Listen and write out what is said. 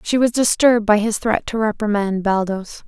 She was disturbed by his threat to reprimand Baldos.